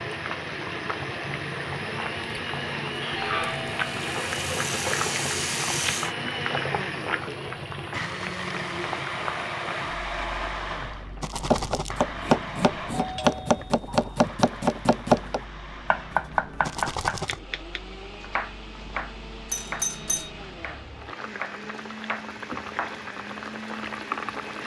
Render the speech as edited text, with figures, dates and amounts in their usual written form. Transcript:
(no speech)